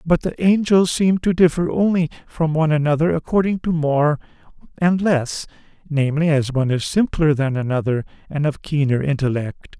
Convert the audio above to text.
But the angels seem to differ only from one another according to more and less, namely, as one is simpler than another and of keener intellect.